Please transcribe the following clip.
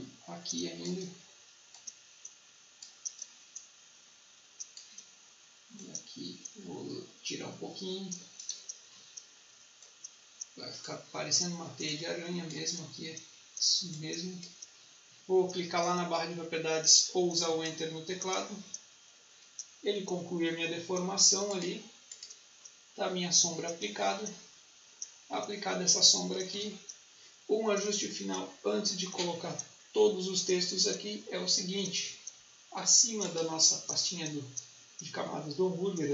aqui ainda. E aqui vou tirar um pouquinho. Vai ficar parecendo uma teia de aranha mesmo aqui. Isso mesmo. Vou clicar lá na barra de propriedades ou usar o Enter no teclado. Ele conclui a minha deformação ali. Está a minha sombra aplicada. Aplicada essa sombra aqui. Um ajuste final antes de colocar todos os textos aqui é o seguinte. Acima da nossa pastinha de camadas do hambúrguer,